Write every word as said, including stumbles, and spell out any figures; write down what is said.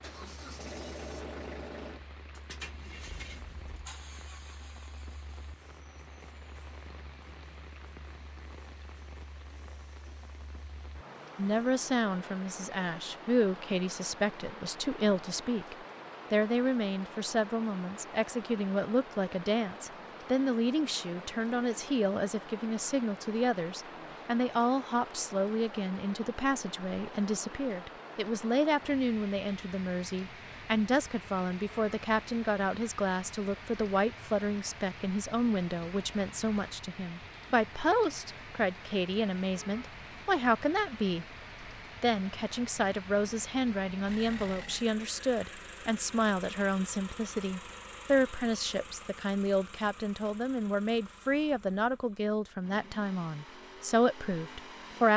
Never a sound from Mrs. Ashe, who, Katy suspected, was too ill to speak. There they remained for several moments, executing what looked like a dance. Then the leading shoe turned on its heel as if giving a signal to the others, and they all hopped slowly again into the passageway and disappeared. It was late afternoon when they entered the Mersey, and dusk had fallen before the captain got out his glass to look for the white fluttering speck in his own window which meant so much to him. "By post!" cried Katy in amazement. "Why, how can that be?" Then, catching sight of Rose's handwriting on the envelope, she understood, and smiled at her own simplicity. Their apprenticeships, the kindly old captain told them, and were made free of the Nautical Guild from that time on. So it proved, for